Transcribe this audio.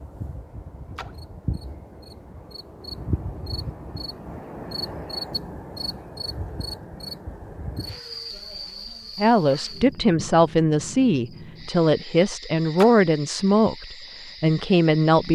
Alice dipped himself in the sea till it hissed and roared and smoked, and came and knelt